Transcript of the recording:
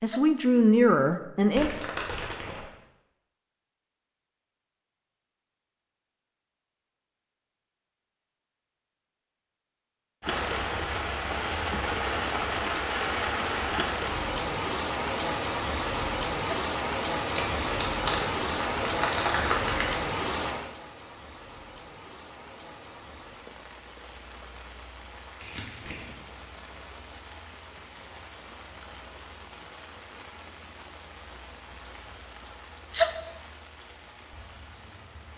As we drew nearer, an imp...